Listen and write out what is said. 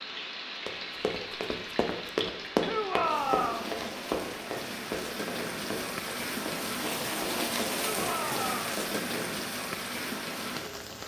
(no speech)